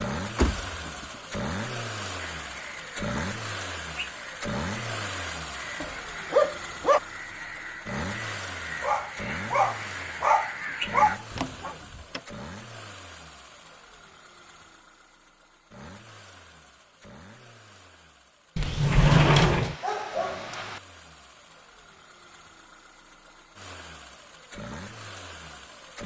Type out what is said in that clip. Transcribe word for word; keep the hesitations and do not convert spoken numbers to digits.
(no speech)